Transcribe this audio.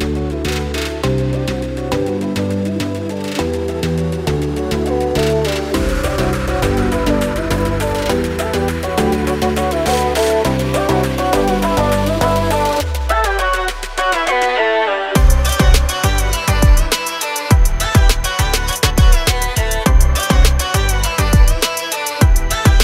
(no speech)